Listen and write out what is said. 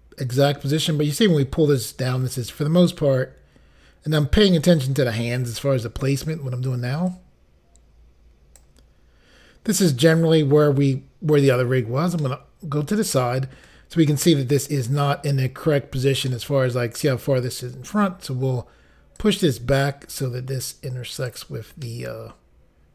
exact position, but you see when we pull this down, this is for the most part, and I'm paying attention to the hands as far as the placement, what I'm doing now. This is generally where the other rig was. I'm going to go to the side so we can see that this is not in the correct position as far as like, see how far this is in front. So we'll push this back so that this intersects with the